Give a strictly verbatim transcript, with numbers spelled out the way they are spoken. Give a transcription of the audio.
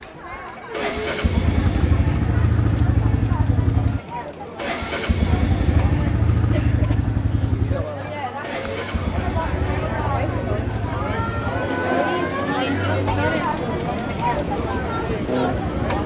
(no speech)